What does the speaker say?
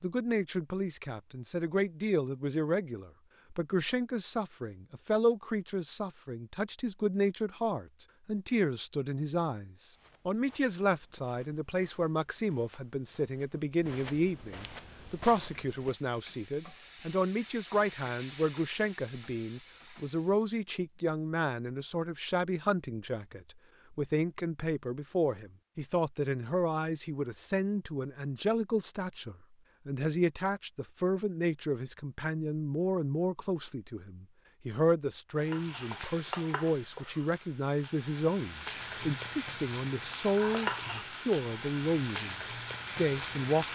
The good-natured police captain said a great deal that was irregular, but Grushenka's suffering, a fellow creature's suffering, touched his good-natured heart, and tears stood in his eyes. On Mitya's left side, in the place where Maximov had been sitting at the beginning of the evening, the prosecutor was now seated, and on Mitya's right hand, where Grushenka had been, was a rosy-cheeked young man in a sort of shabby hunting jacket, with ink and paper before him. He thought that in her eyes he would ascend to an angelical stature, and as he attached the fervent nature of his companion more and more closely to him, he heard the strange impersonal voice which he recognized as his own, insisting on the soul incurable loneliness. Gate and walked